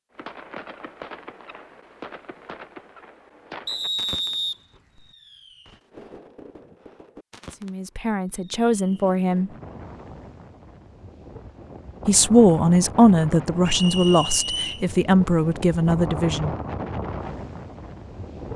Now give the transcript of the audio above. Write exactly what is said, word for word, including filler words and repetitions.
Whom his parents had chosen for him. He swore on his honor that the Russians were lost if the Emperor would give another division.